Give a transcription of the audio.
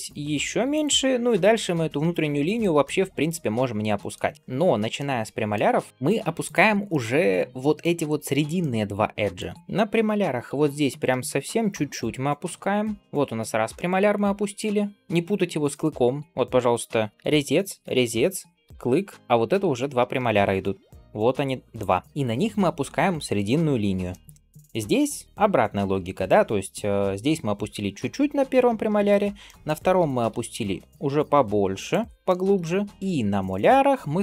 еще меньше, ну и дальше мы эту внутреннюю линию вообще в принципе можем не опускать. Но начиная с премоляров мы опускаем уже вот эти вот срединные два эджа. На премолярах вот здесь прям совсем чуть-чуть мы опускаем. Вот у нас раз премоляр мы опустили. Не путать его с клыком. Вот, пожалуйста, резец, резец, клык, а вот это уже два премоляра идут. Вот они два. И на них мы опускаем срединную линию. Здесь обратная логика, да, то есть здесь мы опустили чуть-чуть на первом премоляре, на втором мы опустили уже побольше, поглубже, и на молярах мы